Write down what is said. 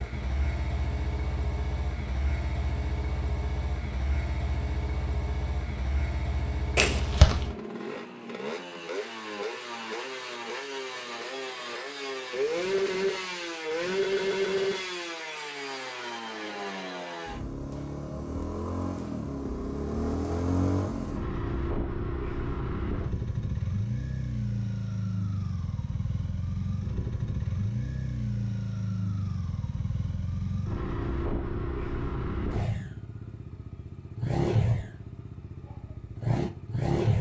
(no speech)